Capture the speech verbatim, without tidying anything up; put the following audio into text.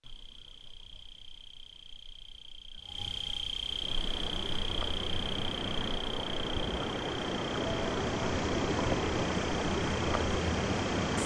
(no speech)